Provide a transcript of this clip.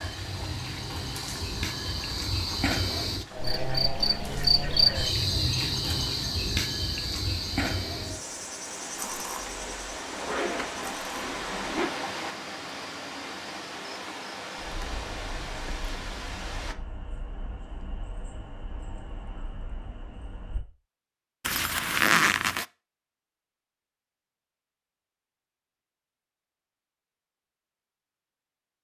(no speech)